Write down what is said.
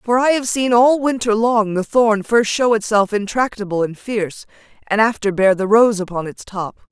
For I have seen all winter long the thorn first show itself intractable and fierce, and after bear the rose upon its top.